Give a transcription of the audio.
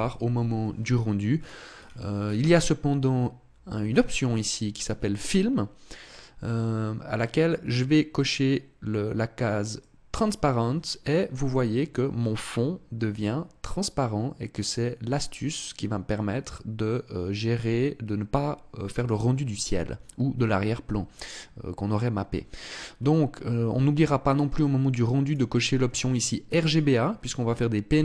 au moment du rendu. Il y a cependant une option ici qui s'appelle Film, à laquelle je vais cocher la case Transparent et vous voyez que mon fond devient transparent et que c'est l'astuce qui va me permettre de gérer, de ne pas faire le rendu du ciel ou de l'arrière-plan qu'on aurait mappé. Donc on n'oubliera pas non plus au moment du rendu de cocher l'option ici RGBA puisqu'on va faire des PNG